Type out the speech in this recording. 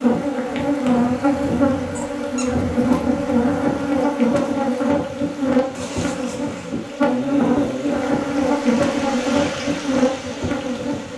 (no speech)